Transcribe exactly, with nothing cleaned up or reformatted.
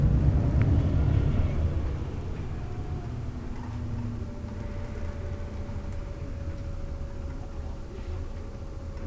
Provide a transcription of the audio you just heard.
(no speech)